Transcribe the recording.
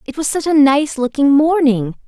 It was such a nice-looking morning.